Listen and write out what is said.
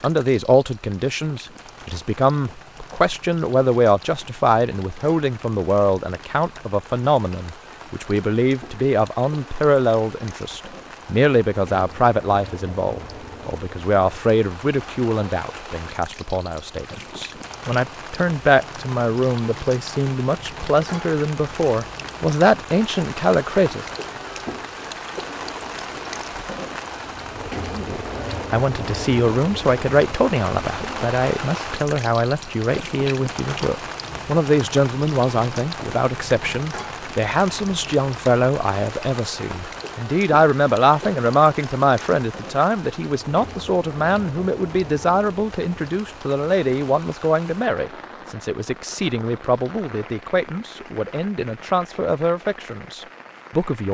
Under these altered conditions, it has become a question whether we are justified in withholding from the world an account of a phenomenon which we believe to be of unparalleled interest, merely because our private life is involved, or because we are afraid of ridicule and doubt being cast upon our statements. When I turned back to my room, the place seemed much pleasanter than before. Was that ancient Callicratus? I wanted to see your room so I could write Tony all about it, but I must tell her how I left you right here with your book. One of these gentlemen was, I think, without exception, the handsomest young fellow I have ever seen. Indeed, I remember laughing and remarking to my friend at the time that he was not the sort of man whom it would be desirable to introduce to the lady one was going to marry, since it was exceedingly probable that the acquaintance would end in a transfer of her affections. Book of